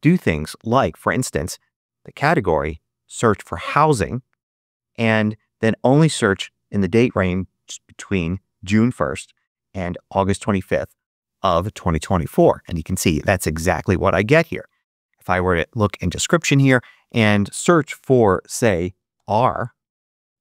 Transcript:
do things like, for instance, the category, search for housing, and then only search in the date range between June 1st and August 25th of 2024. And you can see that's exactly what I get here. If I were to look in description here and search for, say, R